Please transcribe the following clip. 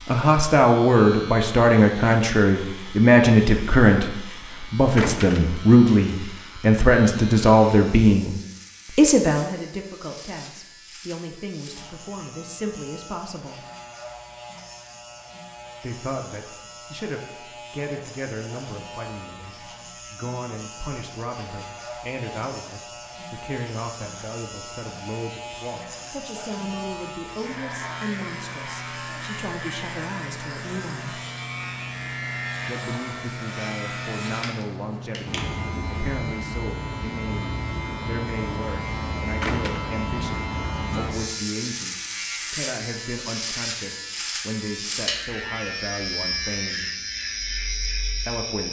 A hostile word, by starting a contrary, imaginative current, buffets them rudely and threatens to dissolve their being. Isabel had a difficult task. The only thing was to perform it as simply as possible. They thought that he should have gathered together a number of fighting men and gone and punished Robin Hood and his allies for carrying off that valuable set of loads of cloth. Such a ceremony would be odious and monstrous. She tried to shut her eyes to it meanwhile. Yet beneath this desire for nominal longevity, apparently so inane, there may lurk an ideal ambition of which the ancients cannot have been unconscious when they set so high a value on fame, eloquence,